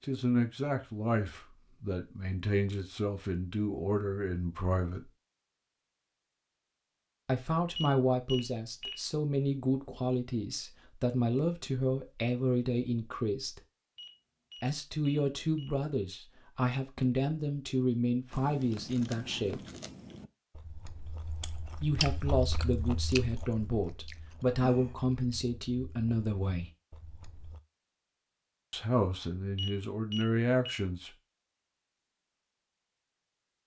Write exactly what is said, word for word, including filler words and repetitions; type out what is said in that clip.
'Tis an exact life that maintains itself in due order in private. I found my wife possessed so many good qualities that my love to her every day increased. As to your two brothers, I have condemned them to remain five years in that shape. You have lost the goods you had on board, but I will compensate you another way. His house and in his ordinary actions.